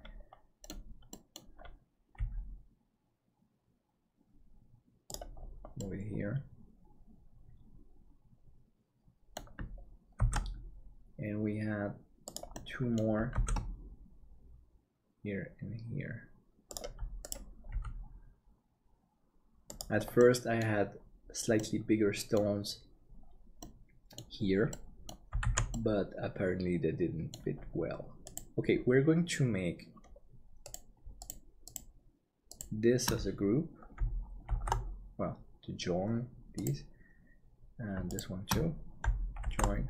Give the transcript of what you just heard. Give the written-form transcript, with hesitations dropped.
Over here. And we have 2 more here and here. At first I had slightly bigger stones here, but apparently they didn't fit well. Okay, we're going to make this as a group. Well, to join these, and this one too. Join.